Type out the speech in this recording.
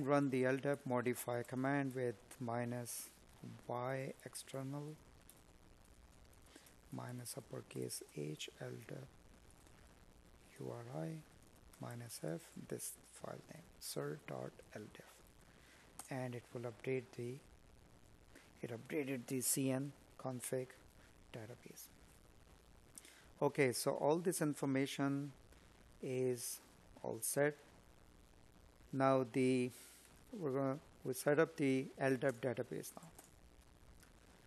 Run the LDAP modify command with -y external -uppercase H LDAP URI -f this file name ser.ldef, and it will update updated the cn config database. Okay, so all this information is all set. Now we set up the LDAP database now.